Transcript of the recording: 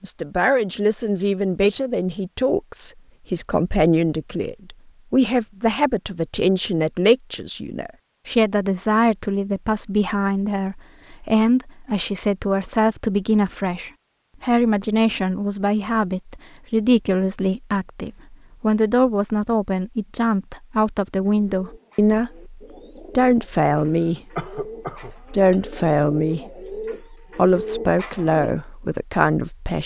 "Mr. Burrage listens even better than he talks," his companion declared. "We have the habit of attention at lectures, you know." She had a desire to leave the past behind her and, as she said to herself, to begin afresh. Her imagination was by habit ridiculously active. When the door was not open, it jumped out of the window. "Nina, don't fail me. Don't fail me." Olive spoke low, with a kind of passion.